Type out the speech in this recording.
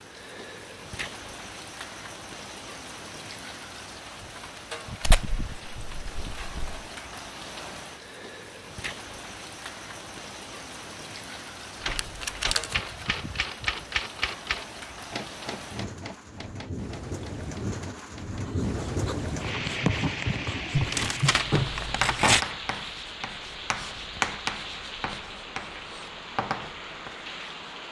(no speech)